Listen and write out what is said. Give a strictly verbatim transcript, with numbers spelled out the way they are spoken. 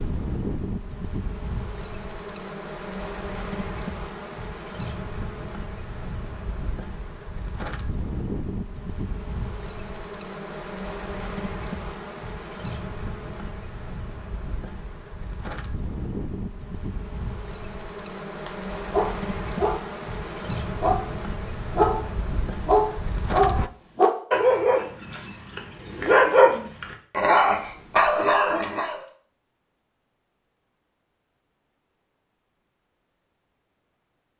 (no speech)